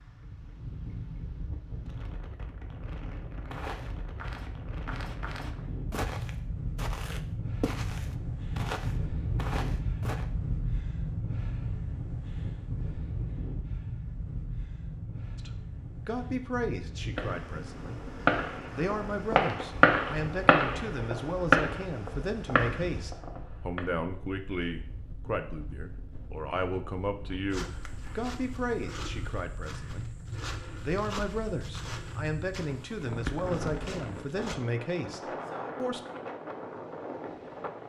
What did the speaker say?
God be praised, she cried presently. They are my brothers. I am beckoning to them as well as I can, for them to make haste. Come down quickly, cried Bluebeard, or I will come up to you. God be praised, she cried presently. They are my brothers. I am beckoning to them as well as I can, for them to make haste. Horse.